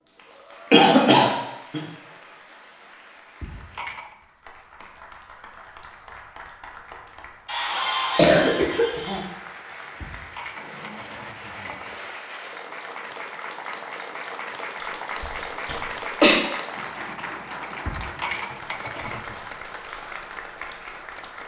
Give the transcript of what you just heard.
(no speech)